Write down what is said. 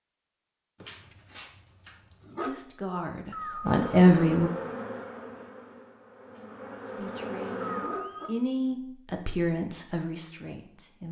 Just guard on every word. Betraying any appearance of restraint in